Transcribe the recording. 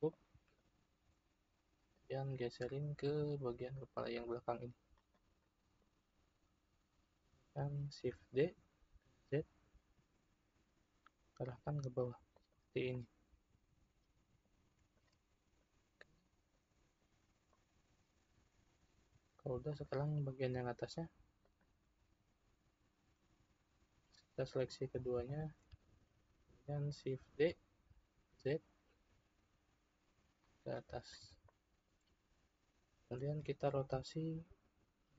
Kemudian geserin ke bagian kepala yang belakang ini. Dan Shift D, Z, arahkan ke bawah seperti ini. Kalau udah, sekarang bagian yang atasnya kita seleksi keduanya dan Shift D, Z ke atas. Kemudian kita rotasi